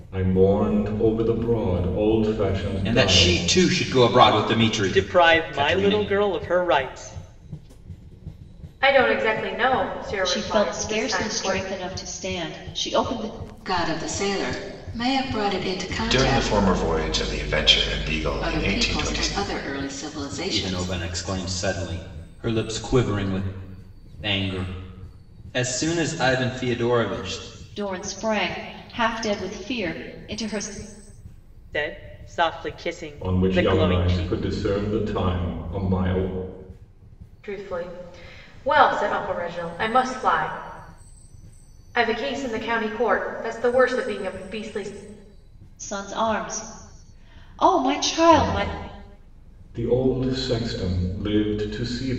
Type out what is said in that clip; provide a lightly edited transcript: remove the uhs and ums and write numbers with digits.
I mourned over the broad, old-fashioned and that she, too, should go abroad with Dmitri. Deprive my little girl of her rights. I don't exactly know, Sarah. She felt scarcely strength enough to stand. She opened the... God of the Sailor may have brought it into contact. During the former voyage of the Adventure and Beagle in 1826. Other early civilizations. Ivanova exclaimed suddenly, her lips quivering with anger. As soon as Ivan Feodorovich... Doran sprang, half dead with fear, into her... Dead, softly kissing on which the young minds could discern the time a mile. Truthfully. Well, said Uncle Reginald, I must fly. I have a case in the county court. That's the worst of being a beastly... Son's arms. Oh, my child, my... The old sexton lived to see